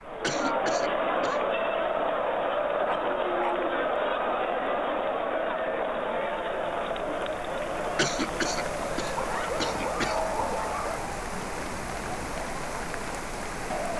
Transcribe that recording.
(no speech)